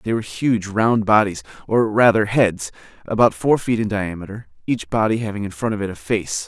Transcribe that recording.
They were huge round bodies, or rather heads, about 4 feet in diameter, each body having in front of it a face,